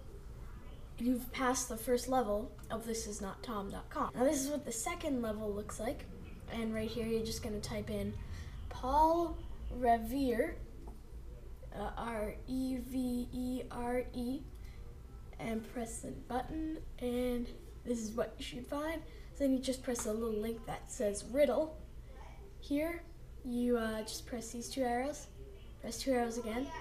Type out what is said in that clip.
You've passed the first level of thisisnottom.com. Now this is what the second level looks like. And right here you're just going to type in Paul Revere, R-E-V-E-R-E, and press the button, and this is what you should find. So then you just press a little link that says riddle. Here you just press these 2 arrows, press 2 arrows again,